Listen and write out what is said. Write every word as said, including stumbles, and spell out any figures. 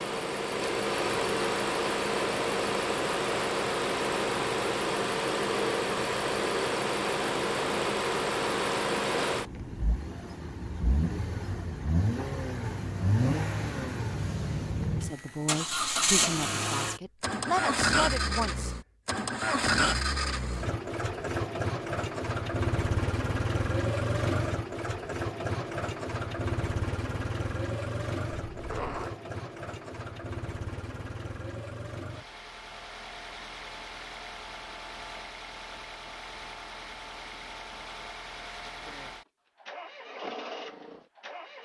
said the boy, picking up the basket. Let us start at once.